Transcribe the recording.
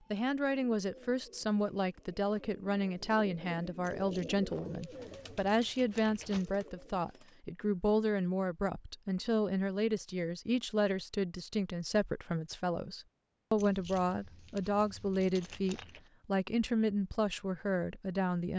The handwriting was at first somewhat like the delicate running Italian hand of our elder gentlewoman, but as she advanced in breadth of thought it grew bolder and more abrupt, until in her latest years each letter stood distinct and separate from its fellows. Went abroad, a dog's belated feet, like intermittent plush were heard adown the